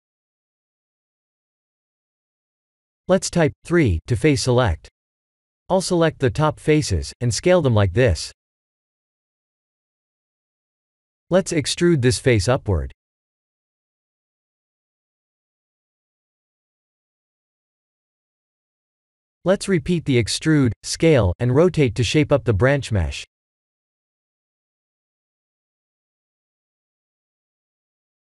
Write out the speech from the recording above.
Let's type 3 to face select. I'll select the top faces, and scale them like this. Let's extrude this face upward. Let's repeat the extrude, scale, and rotate to shape up the branch mesh.